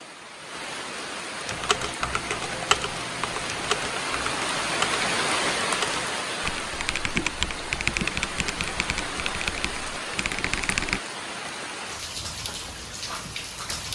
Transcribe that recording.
(no speech)